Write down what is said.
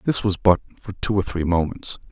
This was but for 2 or 3 moments.